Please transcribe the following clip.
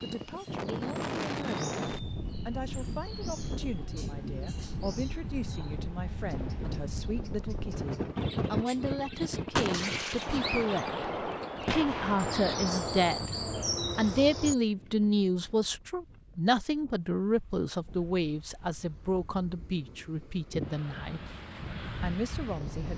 The departure will not be memorable, and I shall find an opportunity, my dear, of introducing you to my friend and her sweet little Kitty." And when the letters came, the people read: "King Arthur is dead," and they believed the news was true. Nothing but the ripples of the waves as they broke on the beach repeated the night. And Mr. Romsey had